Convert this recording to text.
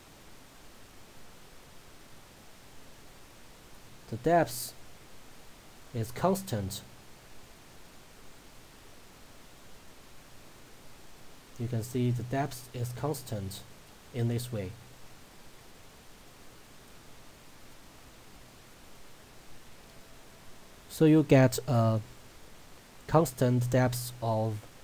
The depth is constant. You can see the depth is constant in this way. So you get a constant depth of